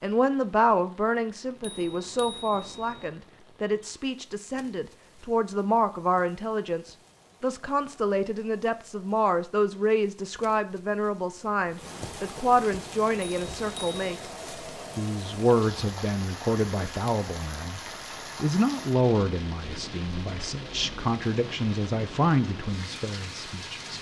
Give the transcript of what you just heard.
and when the bow of burning sympathy was so far slackened that its speech descended towards the mark of our intelligence, thus constellated in the depths of Mars those rays describe the venerable sign that quadrants joining in a circle make. These words have been recorded by fallible men, is not lowered in my esteem by such contradictions as I find between his various speeches.